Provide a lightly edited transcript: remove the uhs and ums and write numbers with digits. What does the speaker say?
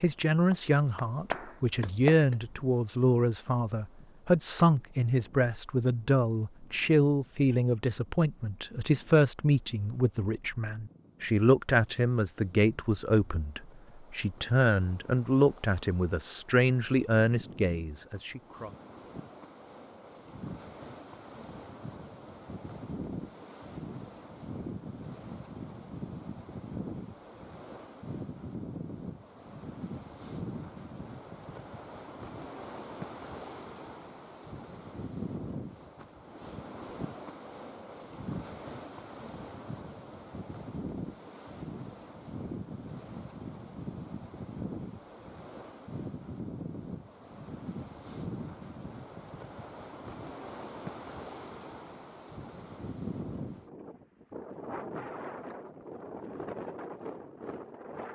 His generous young heart, which had yearned towards Laura's father, had sunk in his breast with a dull, chill feeling of disappointment at his first meeting with the rich man. She looked at him as the gate was opened. She turned and looked at him with a strangely earnest gaze as she crossed.